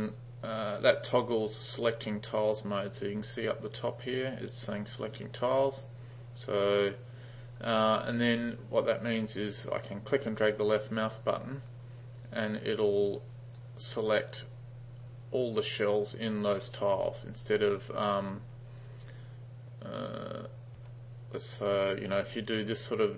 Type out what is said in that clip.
that toggles selecting tiles mode. So you can see up the top here it's saying selecting tiles. So and then what that means is I can click and drag the left mouse button and it'll select all the shells in those tiles instead of let's say, if you do this sort of